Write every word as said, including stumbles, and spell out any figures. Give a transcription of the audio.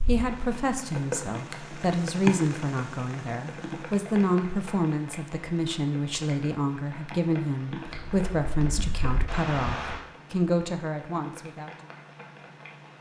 He had professed to himself that his reason for not going there was the non-performance of the commission which Lady Ongar had given him with reference to Count Pateroff. Can go to her at once without